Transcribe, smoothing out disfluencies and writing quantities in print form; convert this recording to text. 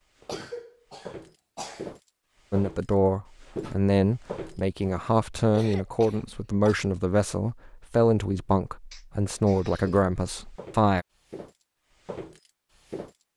Open at the door, and then, making a half-turn in accordance with the motion of the vessel, fell into his bunk and snored like a grampus. 5.